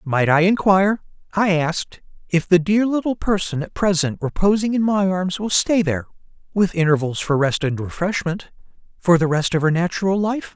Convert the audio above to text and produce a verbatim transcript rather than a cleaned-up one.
"Might I inquire," I asked, "if the dear little person at present reposing in my arms will stay there, with intervals for rest and refreshment, for the rest of her natural life?"